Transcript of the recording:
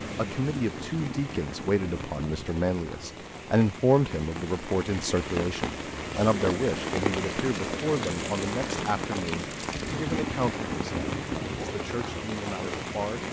a committee of 2 deacons waited upon Mr. Manlius, and informed him of the report in circulation, and of their wish that he would appear before them on the next afternoon to give an account of himself, as the church being a matter far